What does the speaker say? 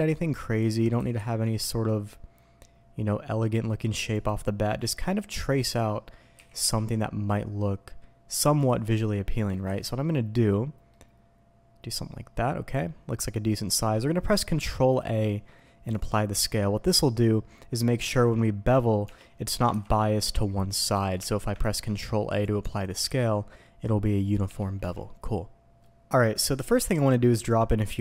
anything crazy. You don't need to have any sort of, you know, elegant looking shape off the bat. Just kind of trace out something that might look somewhat visually appealing, right? So what I'm going to do something like that. Okay, looks like a decent size. We're going to press Control A and apply the scale. What this will do is make sure when we bevel, it's not biased to one side. So if I press Control A to apply the scale, it'll be a uniform bevel. Cool. Alright, so the first thing I want to do is drop in a few